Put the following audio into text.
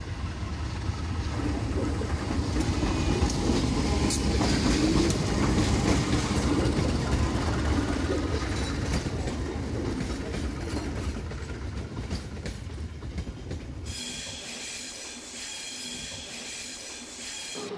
(no speech)